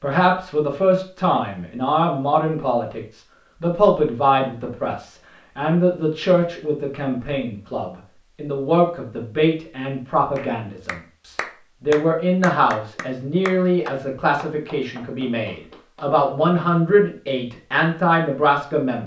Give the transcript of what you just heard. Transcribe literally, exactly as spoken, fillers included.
Perhaps for the first time in our modern politics the pulpit vied with the press, and the church with the campaign club, in the work of debate and propagandism. There were in the House, as nearly as the classification could be made, about one hundred eight anti Nebraska members.